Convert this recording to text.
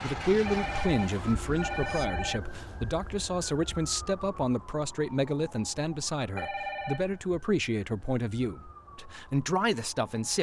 With a clear little twinge of infringed proprietorship, the doctor saw Sir Richmond step up on the prostrate megalith and stand beside her, the better to appreciate her point of view. And dry the stuff and sip